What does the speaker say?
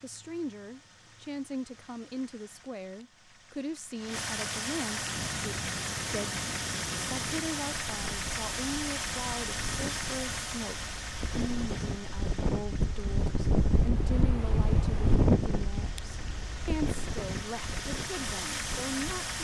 The stranger, chancing to come into the square, could have seen out of the lamp which dead spectators outside saw only a cloud of sulphur smoke oozing out of both doors and dimming the light of the empty lamps. And still left the good ones, though not